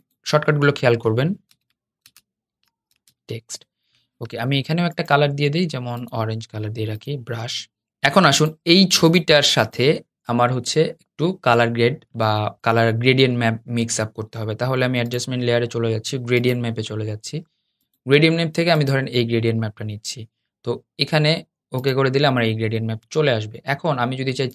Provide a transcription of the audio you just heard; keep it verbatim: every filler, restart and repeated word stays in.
শর্টকাটগুলো খেয়াল করবেন। টেক্সট, ওকে, আমি এখানেও একটা কালার দিয়ে দিই, যেমন অরেঞ্জ কালার দিয়ে রাখি, ব্রাশ। এখন আসুন এই ছবিটার সাথে আমার হচ্ছে একটু কালার গ্রেড বা colour gradient map mix up করতে হবে। তাহলে আমি অ্যাডজাস্টমেন্ট লেয়ারে চলে যাচ্ছি, গ্রেডিয়েন্ট ম্যাপে চলে যাচ্ছি। গ্রেডিয়েন্ট ম্যাপ থেকে আমি ধরেন এই গ্রেডিয়েন্ট ম্যাপটা নিচ্ছি, তো এখানে ওকে করে দিলে আমার এই গ্রেডিয়েন্ট ম্যাপ চলে আসবে। এখন আমি যদি চাই